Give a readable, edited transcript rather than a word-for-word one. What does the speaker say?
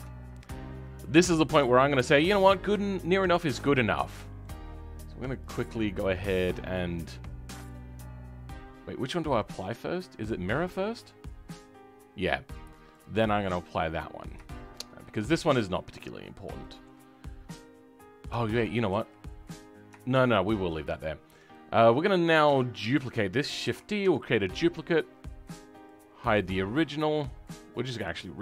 This is the point where I'm going to say, you know what, near enough is good enough. So I'm going to quickly go ahead and... Wait, which one do I apply first? Is it mirror first? Yeah. Then I'm going to apply that one. Because this one is not particularly important. Oh, yeah, you know what? No, we will leave that there. We're going to now duplicate this. Shift-D will create a duplicate. Hide the original. We're just going to actually